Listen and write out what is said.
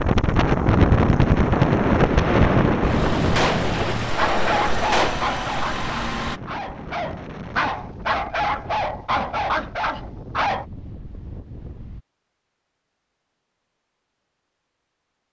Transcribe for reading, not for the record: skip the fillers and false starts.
(no speech)